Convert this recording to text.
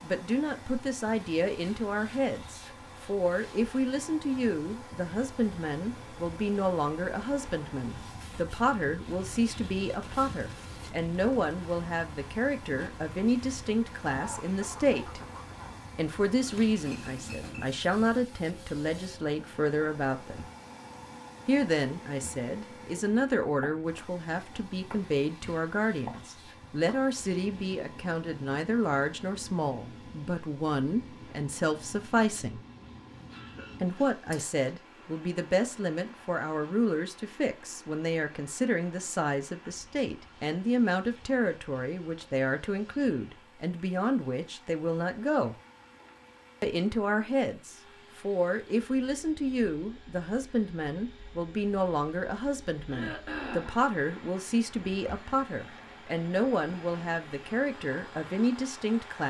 But do not put this idea into our heads, for if we listen to you, the husbandman will be no longer a husbandman. The potter will cease to be a potter, and no one will have the character of any distinct class in the state. And for this reason, I said, I shall not attempt to legislate further about them. Here then, I said, is another order which will have to be conveyed to our guardians. Let our city be accounted neither large nor small, but one and self-sufficing. And what, I said, will be the best limit for our rulers to fix when they are considering the size of the state and the amount of territory which they are to include, and beyond which they will not go into our heads? For if we listen to you, the husbandman will be no longer a husbandman. The potter will cease to be a potter, and no one will have the character of any distinct class